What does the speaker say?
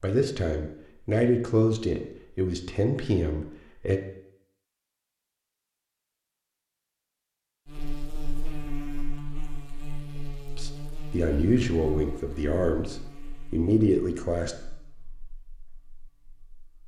By this time, night had closed in. It was 10 p.m. The unusual length of the arms immediately clasped